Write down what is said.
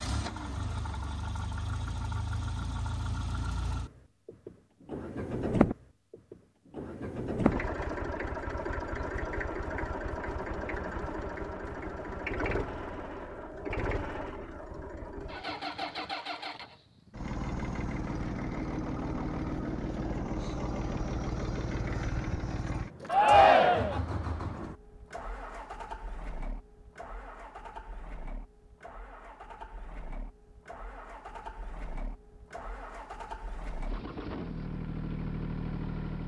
(no speech)